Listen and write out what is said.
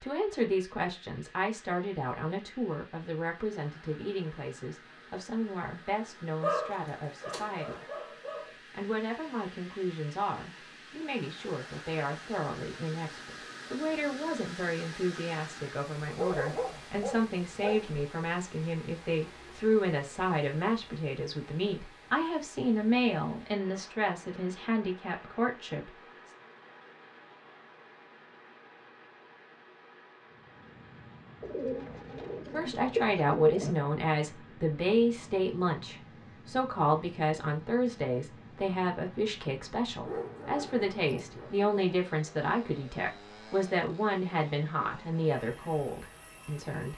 To answer these questions, I started out on a tour of the representative eating places of some of our best-known strata of society. And whatever my conclusions are, you may be sure that they are thoroughly inexpert. The waiter wasn't very enthusiastic over my order, and something saved me from asking him if they threw in a side of mashed potatoes with the meat. I have seen a male, in the stress of his handicapped courtship, First, I tried out what is known as the Bay State Lunch, so called because on Thursdays they have a fish cake special. As for the taste, the only difference that I could detect was that one had been hot and the other cold. Concerned.